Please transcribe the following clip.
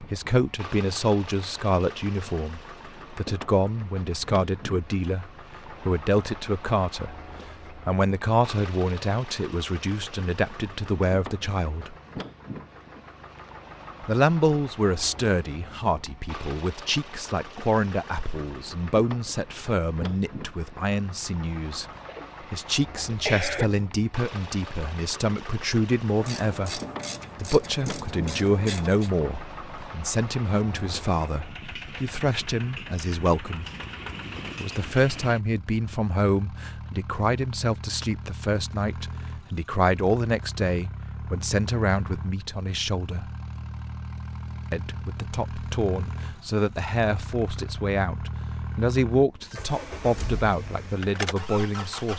His coat had been a soldier's scarlet uniform that had gone when discarded to a dealer who had dealt it to a carter, and when the carter had worn it out, it was reduced and adapted to the wear of the child. The Lamboles were a sturdy, hearty people, with cheeks like quarrender apples, and bones set firm and knit with iron sinews. His cheeks and chest fell in deeper and deeper, and his stomach protruded more than ever. The butcher could endure him no more, and sent him home to his father, who thrashed him as his welcome. It was the first time he had been from home, and he cried himself to sleep the first night, and he cried all the next day, when sent around with meat on his shoulder. With the top torn, so that the hair forced its way out, and as he walked the top bobbed about like the lid of a boiling saucepan.